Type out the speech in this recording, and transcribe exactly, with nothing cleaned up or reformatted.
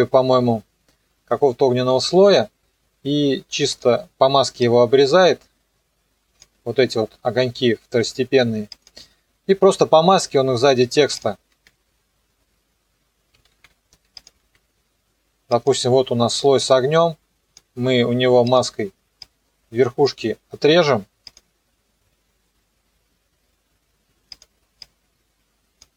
по-моему, какого-то огненного слоя и чисто по маске его обрезает, вот эти вот огоньки второстепенные, и просто по маске он их сзади текста. Допустим, вот у нас слой с огнем, мы у него маской верхушки отрежем.